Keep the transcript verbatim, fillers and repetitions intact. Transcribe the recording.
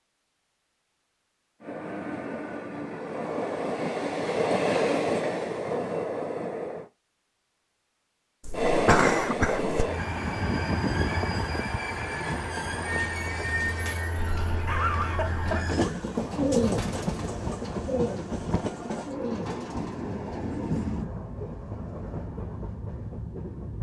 (no speech)